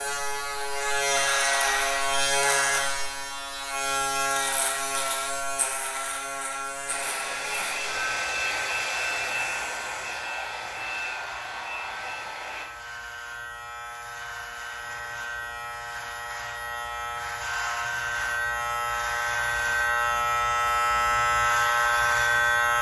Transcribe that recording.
(no speech)